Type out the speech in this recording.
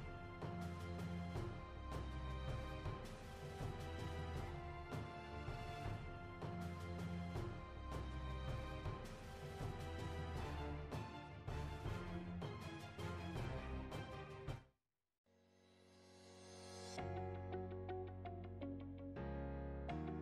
(no speech)